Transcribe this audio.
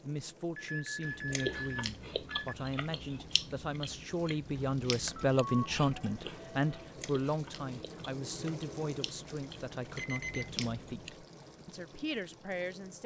Misfortune seemed to me a dream, but I imagined that I must surely be under a spell of enchantment, and for a long time I was so devoid of strength that I could not get to my feet. Sir Peter's prayers instead.